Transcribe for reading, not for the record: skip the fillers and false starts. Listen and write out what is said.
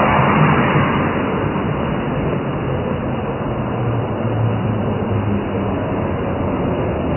(no speech)